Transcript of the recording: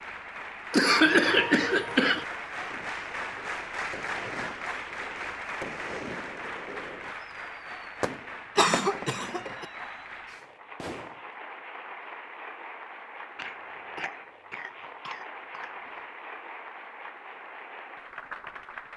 (no speech)